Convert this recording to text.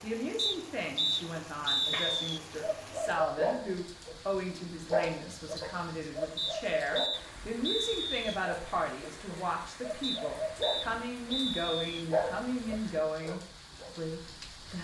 The amusing thing, she went on, addressing Mr. Salvin, who, owing to his lameness, was accommodated with a chair, the amusing thing about a party is to watch the people coming and going,